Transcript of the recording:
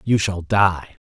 You shall die.